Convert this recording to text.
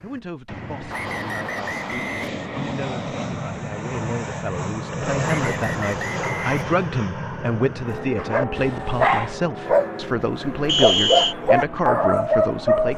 I went over to the boss. I really know the fellow who was playing Hamlet that night. I drugged him and went to the theatre and played the part myself for those who play billiards and a card room for those who play